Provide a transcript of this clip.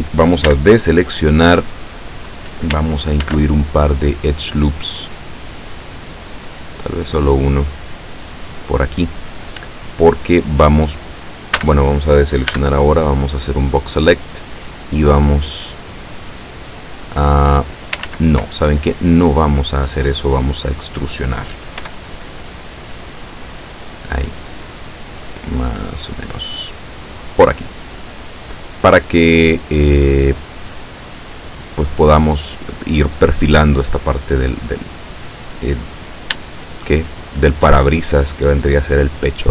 vamos a deseleccionar, vamos a incluir un par de edge loops, tal vez solo uno por aquí, porque vamos a deseleccionar ahora, vamos a hacer un box select y vamos a... no, ¿saben qué? No vamos a hacer eso, vamos a extrusionar. Ahí, más o menos por aquí, para que pues podamos ir perfilando esta parte del parabrisas, que vendría a ser el pecho